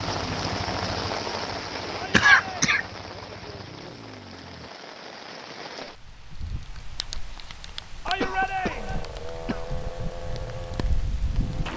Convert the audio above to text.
Are you ready?